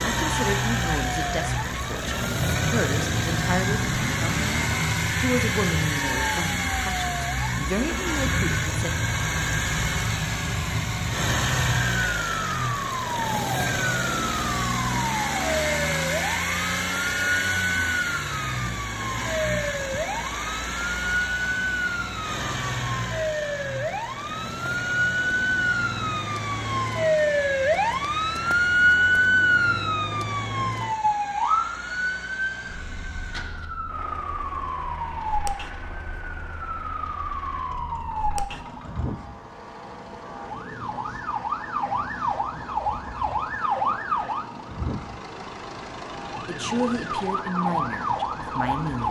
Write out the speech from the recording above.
I considered Behind a desperate fortune. Hers was entirely dependent on me. She was a woman in no violent passions, very unlikely to consider. It surely appeared in my marriage with my Amelia.